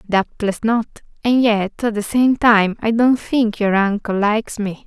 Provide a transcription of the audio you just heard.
Doubtless not. And yet, at the same time, I don't think your uncle likes me.